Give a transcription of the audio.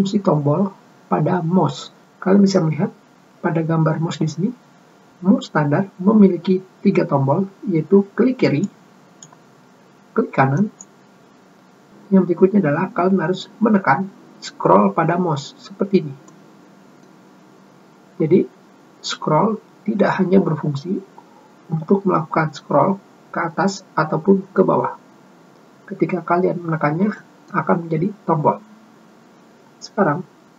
fungsi tombol pada mouse. Kalian bisa melihat pada gambar mouse di sini, mouse standar memiliki 3 tombol, yaitu klik kiri, klik kanan. Yang berikutnya adalah kalian harus menekan scroll pada mouse seperti ini. Jadi scroll tidak hanya berfungsi untuk melakukan scroll ke atas ataupun ke bawah. Ketika kalian menekannya akan menjadi tombol. Sekarang